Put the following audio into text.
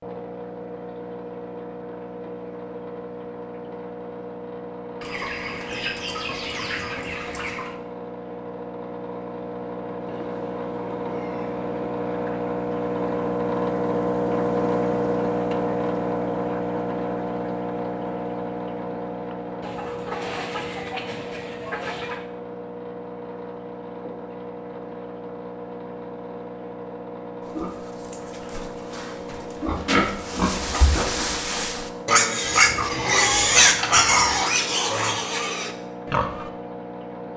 (no speech)